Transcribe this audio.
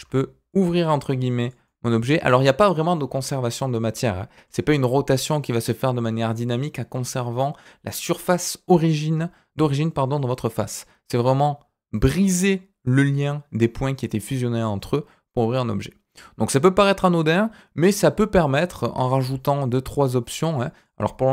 je peux ouvrir entre guillemets mon objet. Alors, il n'y a pas vraiment de conservation de matière, hein. Ce n'est pas une rotation qui va se faire de manière dynamique en conservant la surface d'origine dans votre face. C'est vraiment briser le lien des points qui étaient fusionnés entre eux pour ouvrir un objet. Donc, ça peut paraître anodin, mais ça peut permettre, en rajoutant 2-3 options, hein. Alors, pour